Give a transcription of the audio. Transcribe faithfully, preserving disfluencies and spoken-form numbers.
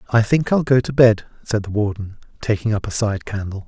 "I think I'll go to bed," said the warden, taking up a side candle.